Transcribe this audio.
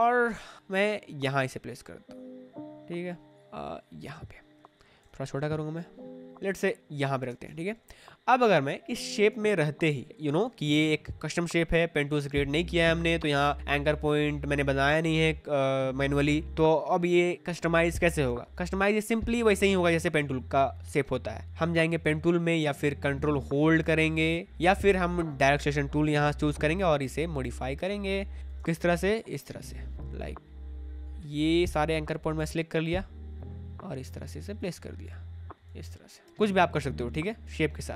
और मैं यहाँ इसे प्लेस करता हूँ, ठीक है। यहाँ पे थोड़ा छोटा करूँगा मैं, लेट्स से यहाँ पे रखते हैं, ठीक है। अब अगर मैं इस शेप में रहते ही कि ये एक कस्टम शेप है, पेन टूल से क्रिएट नहीं किया है हमने, तो यहाँ एंकर पॉइंट मैंने बनाया नहीं है मैनुअली, तो अब ये कस्टमाइज कैसे होगा? कस्टमाइज सिंपली वैसे ही होगा जैसे पेन टूल का शेप होता है। हम जाएंगे पेन टूल में या फिर कंट्रोल होल्ड करेंगे या फिर हम डायरेक्ट सेशन टूल यहाँ चूज करेंगे और इसे मॉडिफाई करेंगे। किस तरह से? इस तरह से, लाइक ये सारे एंकर पॉइंट मैं सिलेक्ट कर लिया और इस तरह से इसे प्लेस कर दिया, इस तरह से कुछ भी आप कर सकते हो, ठीक है, शेप के साथ।